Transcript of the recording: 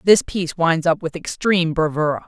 This piece winds up with extreme bravura.